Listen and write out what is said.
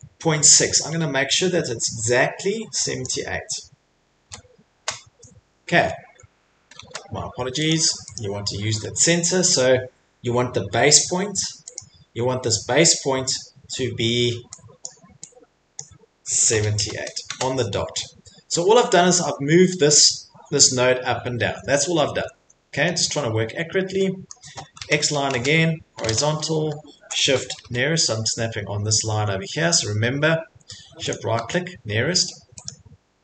0.6. I'm going to make sure that it's exactly 78. Okay. My apologies. You want to use that center, so you want the base point. You want this base point to be 78 on the dot. So all I've done is I've moved this node up and down. That's all I've done. Okay, just trying to work accurately. X line again, horizontal, shift nearest. I'm snapping on this line over here. So remember, shift right click, nearest.